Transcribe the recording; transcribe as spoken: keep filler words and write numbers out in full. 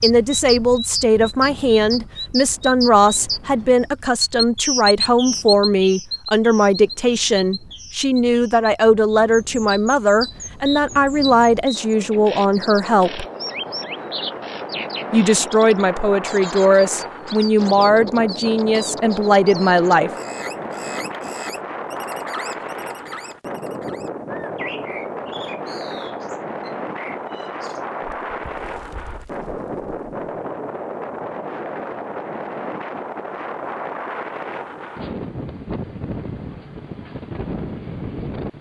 In the disabled state of my hand, Miss Dunross had been accustomed to write home for me under my dictation. She knew that I owed a letter to my mother and that I relied as usual on her help. You destroyed my poetry, Doris, when you marred my genius and blighted my life.